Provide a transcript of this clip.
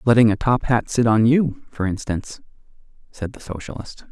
letting a top hat sit on you, for instance," said the socialist.